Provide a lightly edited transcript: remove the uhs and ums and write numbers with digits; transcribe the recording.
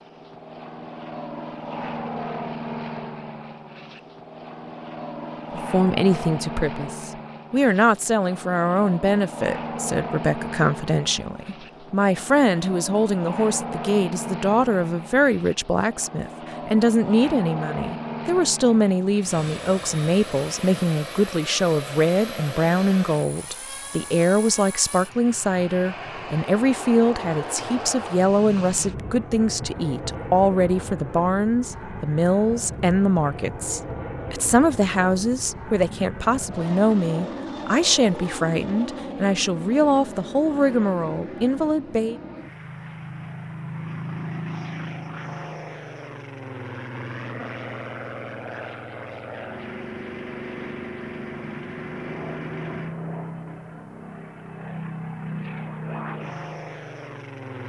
Perform anything to purpose. "We are not selling for our own benefit," said Rebecca confidentially. "My friend who is holding the horse at the gate is the daughter of a very rich blacksmith and doesn't need any money." There were still many leaves on the oaks and maples, making a goodly show of red and brown and gold. The air was like sparkling cider, and every field had its heaps of yellow and russet good things to eat, all ready for the barns, the mills, and the markets. At some of the houses, where they can't possibly know me, I shan't be frightened, and I shall reel off the whole rigmarole, invalid bait.